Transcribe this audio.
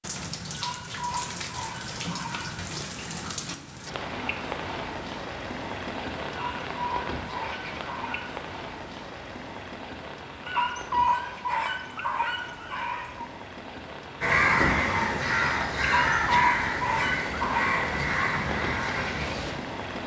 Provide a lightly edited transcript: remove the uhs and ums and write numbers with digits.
(no speech)